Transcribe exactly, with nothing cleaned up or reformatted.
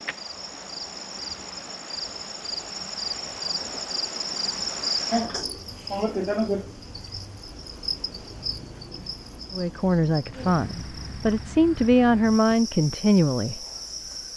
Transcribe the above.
Way corners I could find, but it seemed to be on her mind continually.